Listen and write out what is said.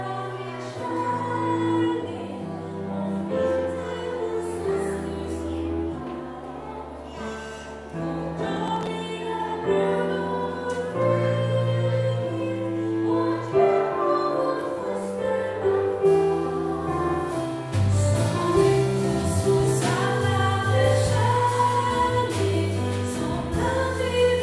(no speech)